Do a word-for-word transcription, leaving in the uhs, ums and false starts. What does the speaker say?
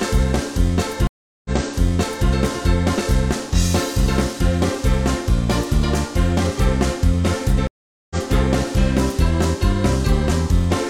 (no speech)